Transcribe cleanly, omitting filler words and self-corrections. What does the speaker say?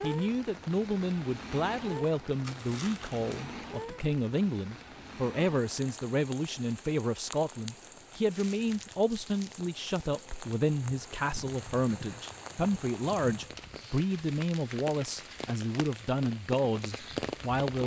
He knew that noblemen would gladly welcome the recall of the King of England, for ever since the revolution in favour of Scotland he had remained obstinately shut up within his castle of Hermitage. The country at large breathed the name of Wallace as they would have done a god's, while the